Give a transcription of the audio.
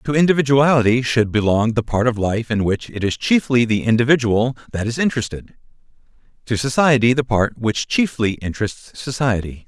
To individuality should belong the part of life in which it is chiefly the individual that is interested. To society, the part which chiefly interests society.